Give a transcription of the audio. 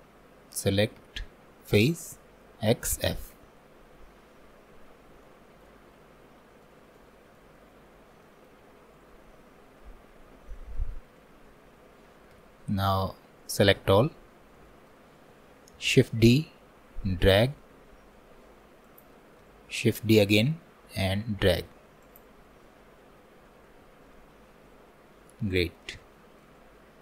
Select face XF. Now select all. Shift D, drag. Shift D again and drag. Great.